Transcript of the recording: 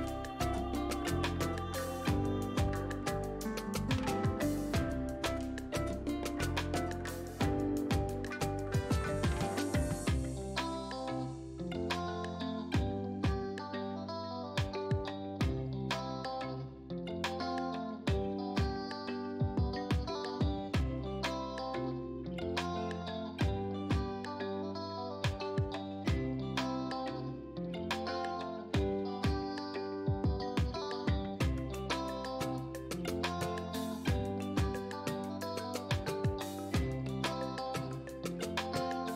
(no speech)